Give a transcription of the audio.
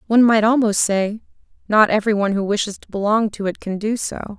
One might almost say, not everyone who wishes to belong to it can do so.